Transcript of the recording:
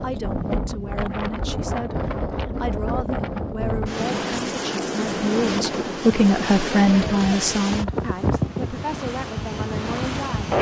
I don't want to wear a bonnet, she said. I'd rather wear a red handkerchief like yours, looking at her friend by her side. The professor went with them on their morning drive.